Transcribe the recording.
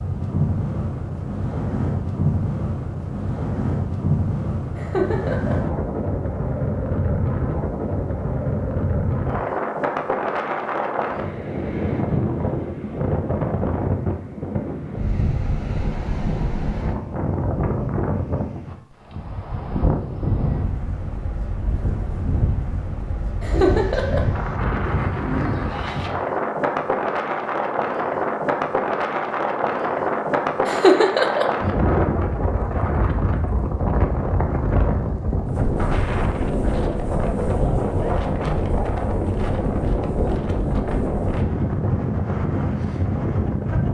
(no speech)